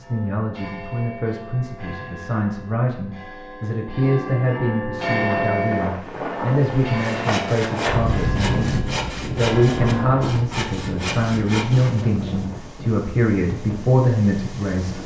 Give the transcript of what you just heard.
The analogy between the first principles of the science of writing, as it appears to have been pursued in Chaldea, and as we can actually trace its progress in Egypt, is that we can hardly hesitate to assign the original invention to a period before the Hamitic race